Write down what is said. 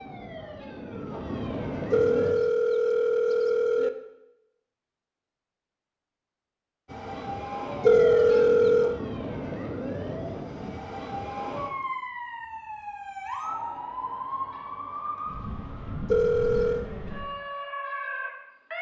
(no speech)